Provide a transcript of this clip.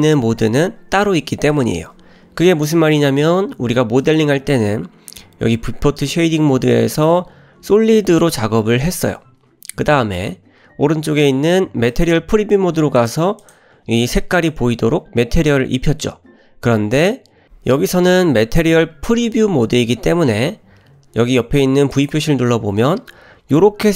있는 모드는 따로 있기 때문이에요. 그게 무슨 말이냐면 우리가 모델링 할 때는 여기 뷰포트 쉐이딩 모드에서 솔리드로 작업을 했어요. 그 다음에 오른쪽에 있는 매테리얼 프리뷰 모드로 가서 이 색깔이 보이도록 매테리얼을 입혔죠. 그런데 여기서는 매테리얼 프리뷰 모드이기 때문에 여기 옆에 있는 V 표시를 눌러보면 요렇게